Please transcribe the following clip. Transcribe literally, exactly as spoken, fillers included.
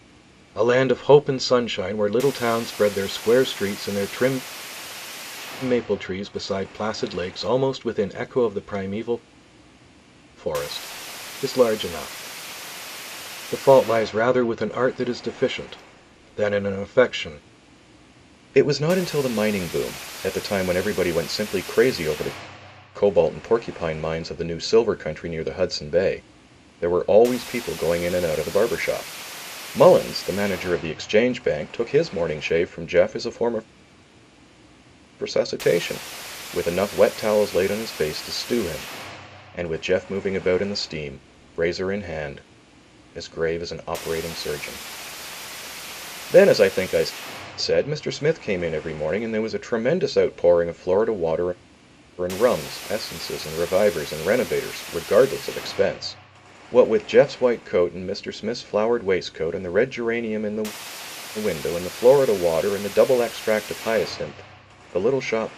A land of hope and sunshine, where little towns spread their square streets and their trim maple trees beside placid lakes almost within echo of the primeval forest, is large enough. The fault lies rather with an art that is deficient than in an affection. It was not until the mining boom, at the time when everybody went simply crazy over the cobalt and porcupine mines of the new silver country near the Hudson Bay, there were always people going in and out of the barber shop. Mullins, the manager of the Exchange Bank, took his morning shave from Jeff as a form of resuscitation, with enough wet towels laid on his face to stew him, and with Jeff moving about in the steam, razor in hand, as grave as an operating surgeon. Then, as I think I said, Mister Smith came in every morning, and there was a tremendous outpouring of Florida water and rums, essences and revivers and renovators, regardless of expense. What with Jeff's white coat and Mister Smith's flowered waistcoat and the red geranium in the window and the Florida water and the double extract of hyacinth, the little shop